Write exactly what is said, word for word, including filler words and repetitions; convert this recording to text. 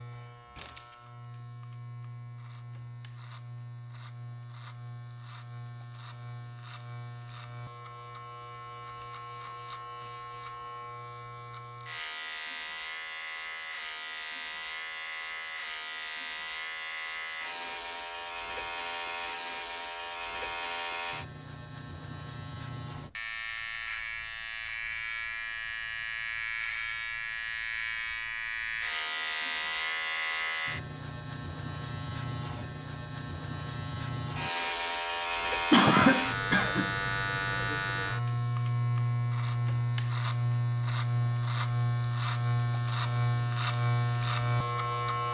(no speech)